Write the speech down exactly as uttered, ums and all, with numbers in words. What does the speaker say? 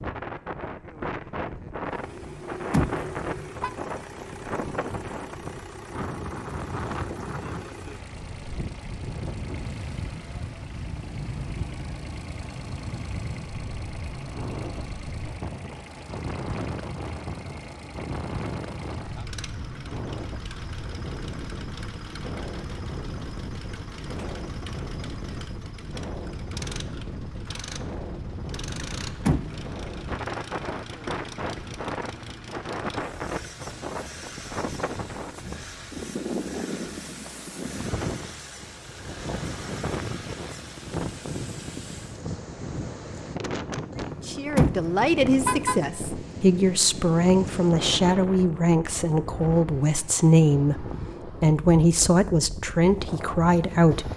Delight at his success. Higir sprang from the shadowy ranks and called West's name. And when he saw it was Trent, he cried out,